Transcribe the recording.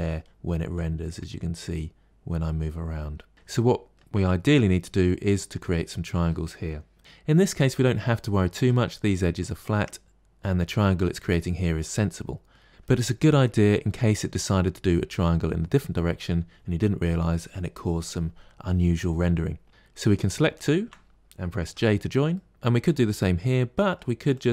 there when it renders, as you can see when I move around. So what we ideally need to do is to create some triangles here. In this case we don't have to worry too much, these edges are flat and the triangle it's creating here is sensible. But it's a good idea in case it decided to do a triangle in a different direction and you didn't realise and it caused some unusual rendering. So we can select 2 and press J to join, and we could do the same here, but we could just